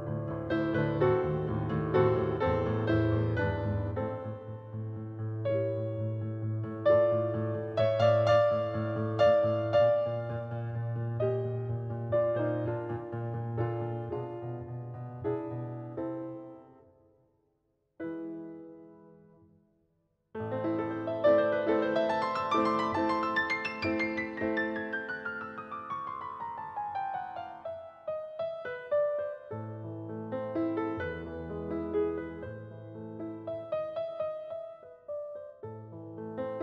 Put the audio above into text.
(no speech)